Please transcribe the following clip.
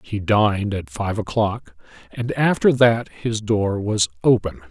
He dined at 5 o'clock, and after that his door was open.